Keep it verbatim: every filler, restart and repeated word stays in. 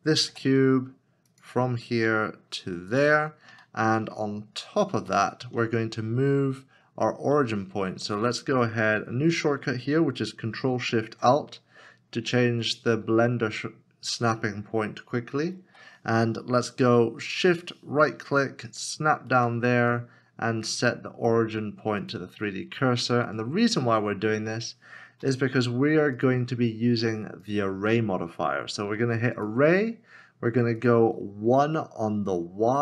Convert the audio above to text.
this cube from here to there. And on top of that, we're going to move our origin point. So let's go ahead, a new shortcut here, which is Control Shift Alt to change the Blender sh snapping point quickly. And let's go Shift right click, snap down there, and set the origin point to the three D cursor. And the reason why we're doing this is because we are going to be using the array modifier. So we're going to hit array, we're going to go one on the Y